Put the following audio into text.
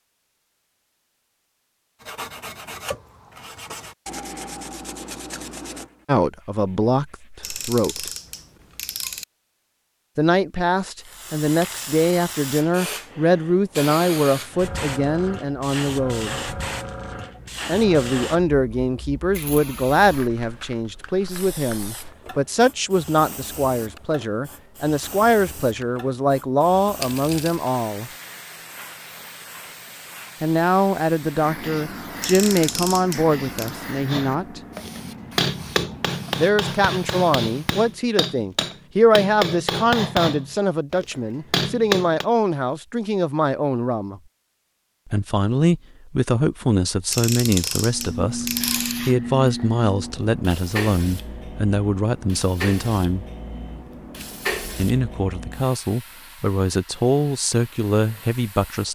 Out of a blocked throat. The night passed, and the next day after dinner, Red Ruth and I were afoot again and on the road. Any of the under-gamekeepers would gladly have changed places with him, but such was not the squire's pleasure, and the squire's pleasure was like law among them all. And now, added the doctor, Jim may come on board with us, may he not? There's Captain Trelawney. What's he to think? Here I have this confounded son of a Dutchman, sitting in my own house, drinking of my own rum. And finally, with the hopefulness of so many of the rest of us, he advised Miles to let matters alone, and they would right themselves in time. In inner court of the castle arose a tall, circular, heavy buttressed